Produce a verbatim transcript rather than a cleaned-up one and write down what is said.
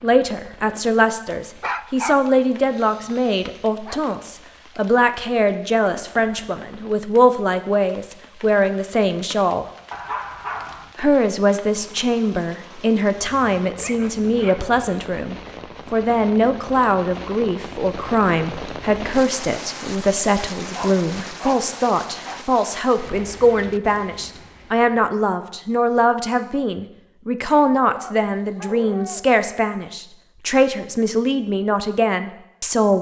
Later, at Sir Leicester's, he saw Lady Dedlock's maid, Hortense, a black-haired, jealous Frenchwoman with wolf-like ways, wearing the same shawl. Hers was this chamber. In her time it seemed to me a pleasant room, for then no cloud of grief or crime had cursed it with a settled gloom. False thought, false hope in scorn be banished. I am not loved, nor loved have been. Recall not, then, the dreams scarce vanished. Traitors, mislead me not again. Soul